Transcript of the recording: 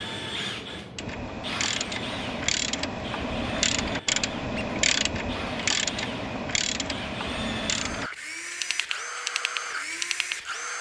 (no speech)